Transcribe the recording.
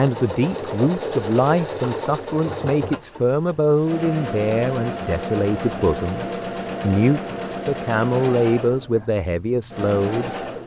and the deep roots of life and sufferance make its firm abode in bare and desolated bosoms. Mute the camel labours with the heaviest load,